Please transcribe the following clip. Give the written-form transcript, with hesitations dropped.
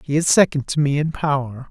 He is second to me in power.